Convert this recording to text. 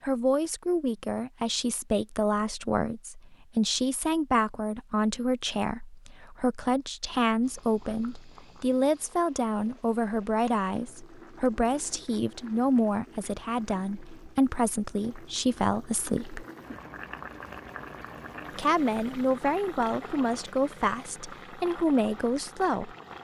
Her voice grew weaker as she spake the last words, and she sank backward onto her chair. Her clenched hands opened. The lids fell down over her bright eyes. Her breast heaved no more as it had done, and presently she fell asleep. Cabmen know very well who must go fast and who may go slow.